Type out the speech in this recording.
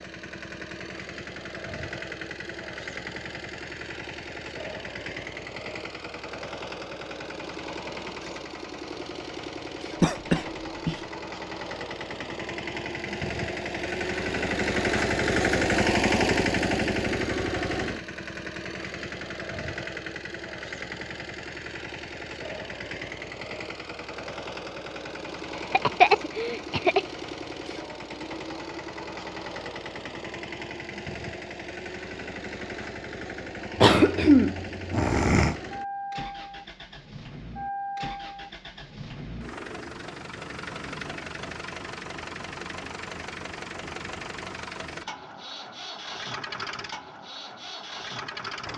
(no speech)